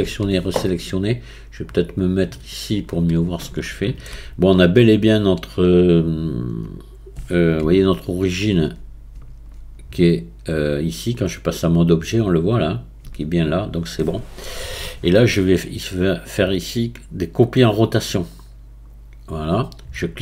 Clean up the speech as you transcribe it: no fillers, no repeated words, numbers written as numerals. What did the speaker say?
Resélectionner, je vais peut-être me mettre ici pour mieux voir ce que je fais. Bon, on a bel et bien notre vous voyez notre origine qui est ici. Quand je passe à mode objet, on le voit là, qui est bien là, donc c'est bon. Et là je vais faire ici des copies en rotation. Voilà, je clique